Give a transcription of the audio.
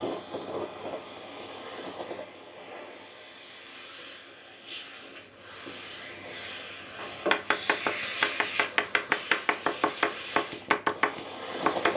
(no speech)